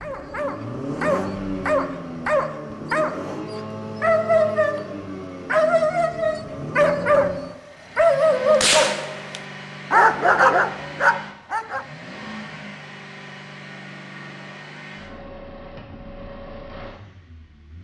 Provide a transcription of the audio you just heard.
(no speech)